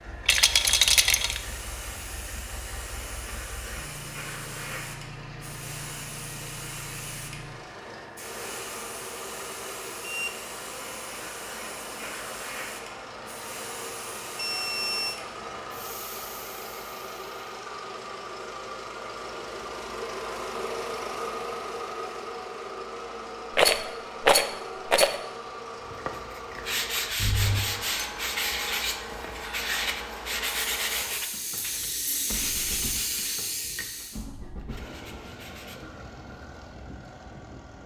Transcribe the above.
(no speech)